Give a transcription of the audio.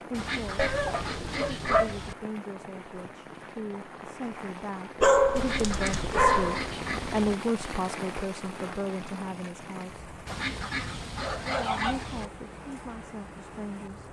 And 4. This is because of the dangerous air glitch. 2. Aside from that, it has been banned at the school, and the worst possible person for Berwin to have in his house. I need help, but please myself to strangers.